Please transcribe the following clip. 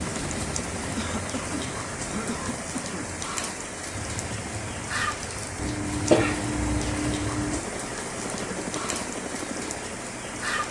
(no speech)